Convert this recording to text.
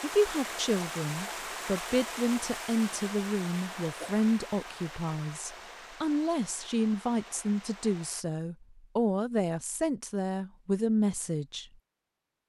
If you have children, forbid them to enter the room your friend occupies, unless she invites them to do so, or they are sent there with a message.